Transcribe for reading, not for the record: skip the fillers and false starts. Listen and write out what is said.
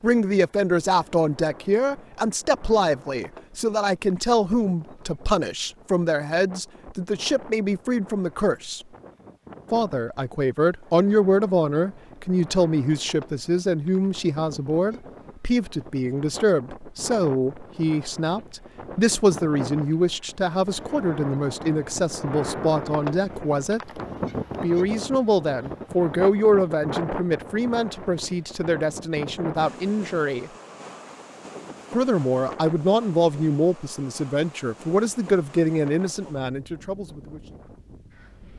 Bring the offenders aft on deck here, and step lively, so that I can tell whom to punish from their heads, that the ship may be freed from the curse." "Father," I quavered, "on your word of honor, can you tell me whose ship this is and whom she has aboard?" Peeved at being disturbed. "So," he snapped, "this was the reason you wished to have us quartered in the most inaccessible spot on deck, was it? Be reasonable then. Forego your revenge and permit free men to proceed to their destination without injury. Furthermore, I would not involve you Molpus in this adventure, for what is the good of getting an innocent man into troubles with which..."